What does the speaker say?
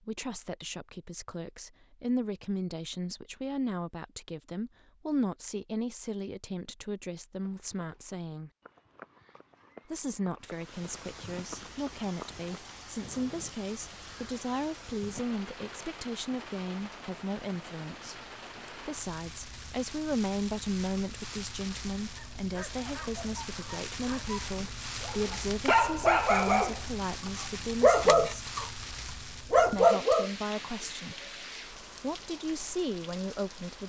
We trust that the shopkeepers' clerks, in the recommendations which we are now about to give them, will not see any silly attempt to address them with smart saying. This is not very conspicuous, nor can it be, since in this case the desire of pleasing and the expectation of gain have no influence. Besides, as we remain but a moment with these gentlemen, and as they have business with a great many people, the observances and forms of politeness with them is past. They helped him by a question. "What did you see when you opened the